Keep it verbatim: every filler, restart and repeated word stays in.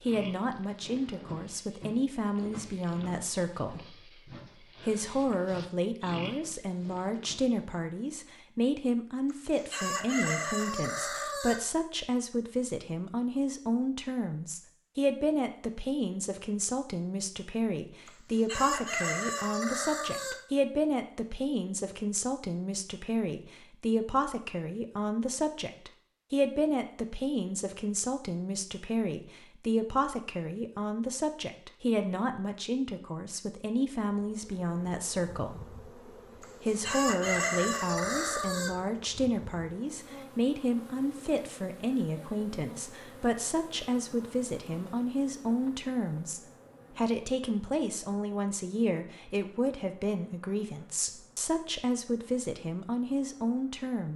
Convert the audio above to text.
He had not much intercourse with any families beyond that circle. His horror of late hours and large dinner parties made him unfit for any acquaintance, but such as would visit him on his own terms. He had been at the pains of consulting Mister Perry, the apothecary, on the subject. He had been at the pains of consulting Mister Perry, the apothecary, on the subject. He had been at the pains of consulting Mister Perry, the apothecary, on the subject. He had not much intercourse with any families beyond that circle. His horror of late hours and large dinner parties made him unfit for any acquaintance, but such as would visit him on his own terms. Had it taken place only once a year, it would have been a grievance. Such as would visit him on his own terms.